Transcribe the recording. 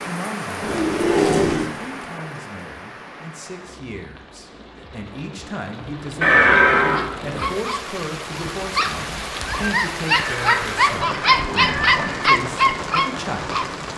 3 times more in 6 years. And each time he disowned her and forced her to divorce him and to take care of herself in the case of a child.